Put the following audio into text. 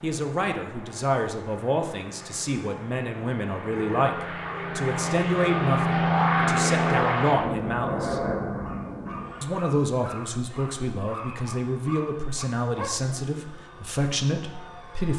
He is a writer who desires above all things to see what men and women are really like, to extenuate nothing, and to set down naught in malice. He's one of those authors whose books we love because they reveal a personality sensitive, affectionate, pitiful,